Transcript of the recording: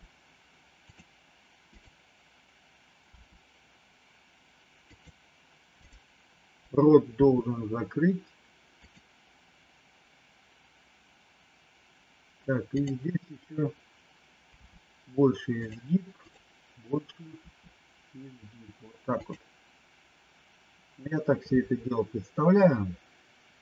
Рот должен закрыть. Так, и здесь еще больше изгиб, больше изгиб. Вот так вот. Я так все это дело представляю.